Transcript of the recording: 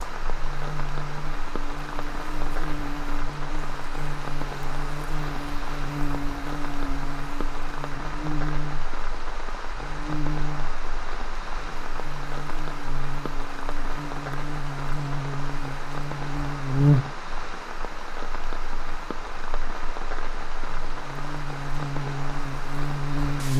(no speech)